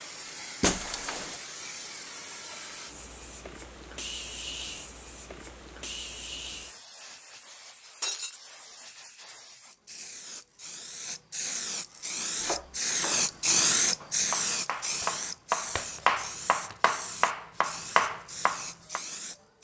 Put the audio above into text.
(no speech)